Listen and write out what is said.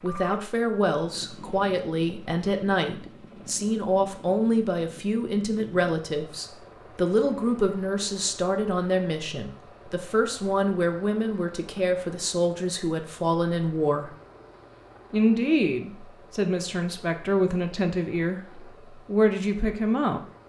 without farewells, quietly and at night, seen off only by a few intimate relatives, the little group of nurses started on their mission, the first one where women were to care for the soldiers who had fallen in war. "Indeed," said Mr. Inspector with an attentive ear. "Where did you pick him up?"